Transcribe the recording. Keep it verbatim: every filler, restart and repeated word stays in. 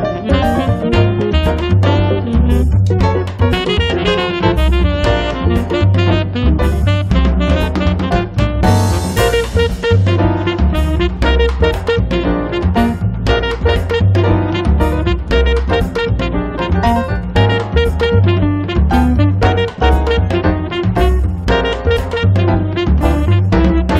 (no speech)